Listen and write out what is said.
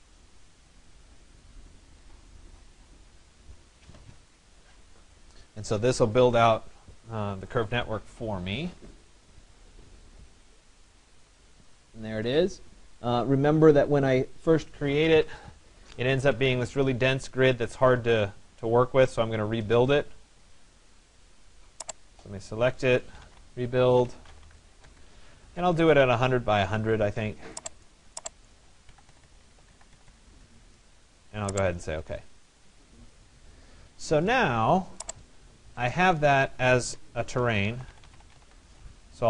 And so this will build out the curved network for me. And there it is. Remember that when I first create it, it ends up being this really dense grid that's hard to work with, so I'm going to rebuild it. So let me select it, rebuild, and I'll do it at 100 by 100, I think. And I'll go ahead and say OK. So now I have that as a terrain.